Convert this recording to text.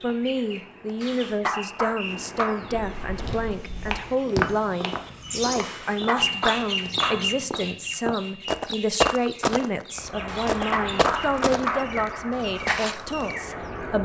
For me, the universe is dumb, stone deaf, and blank, and wholly blind. Life I must bound, existence sum, in the strait limits of one mind. From Lady Dedlock's maid, Hortense,